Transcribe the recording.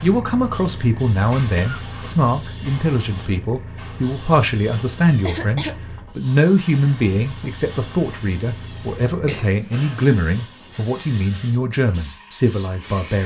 You will come across people now and then, smart, intelligent people, who will partially understand your French, but no human being, except the thought reader, will ever obtain any glimmering of what you mean from your German, civilized barbarian.